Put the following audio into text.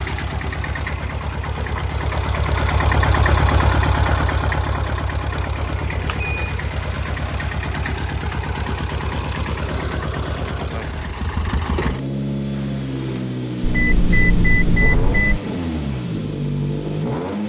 (no speech)